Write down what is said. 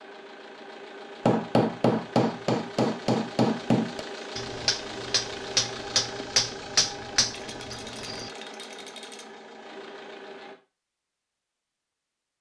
(no speech)